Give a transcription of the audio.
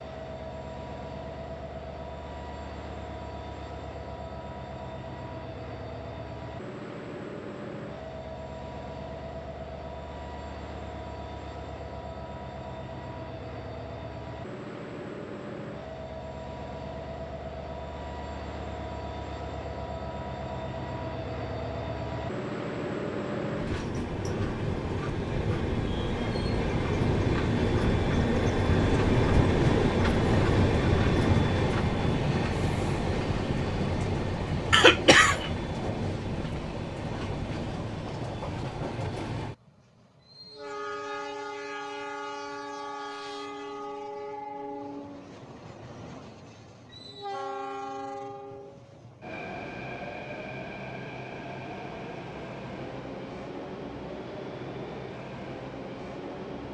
(no speech)